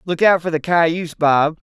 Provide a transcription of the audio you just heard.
Look out for the cayuse, Bob.